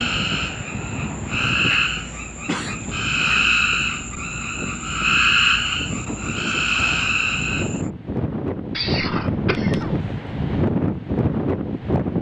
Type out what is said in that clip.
(no speech)